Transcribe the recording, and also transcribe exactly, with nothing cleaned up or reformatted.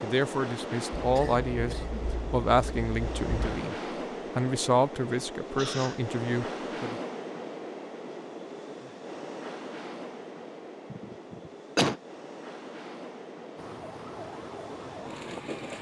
therefore dismissed all ideas of asking Link to intervene, and resolved to risk a personal interview.